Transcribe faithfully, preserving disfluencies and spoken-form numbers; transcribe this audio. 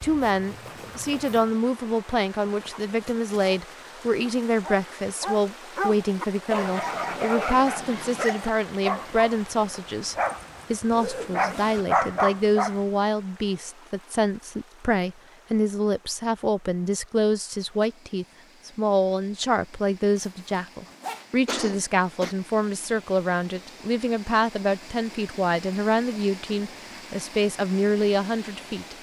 Two men, seated on the movable plank on which the victim is laid, were eating their breakfasts while waiting for the criminal. The repast consisted apparently of bread and sausages. His nostrils dilated like those of a wild beast that scents its prey, and his lips, half open, disclosed his white teeth, small and sharp like those of a jackal. Reached to the scaffold and formed a circle around it, leaving a path about ten feet wide, and around the guillotine a space of nearly a hundred feet.